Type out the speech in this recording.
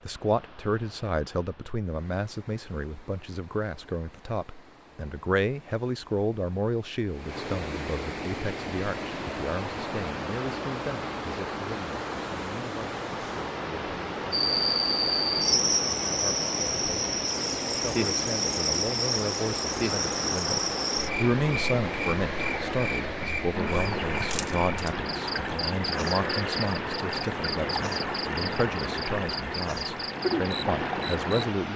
The squat, turreted sides held up between them a mass of masonry with bunches of grass growing at the top, and a grey, heavily scrolled armorial shield of stone above the apex of the arch, with the arms sustained nearly smoothed out, as if the woodwork were some new Alfred assembled, and a low murmur of voices ascended from the window. He remained silent for a minute, startled, as if overwhelmed by this broad happiness, with the lines of the mocking smile still stiffening about his mouth, and incredulous surprise in his eyes. Then he thought, as resolutely